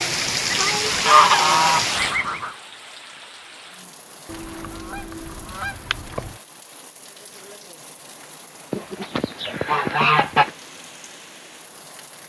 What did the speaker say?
(no speech)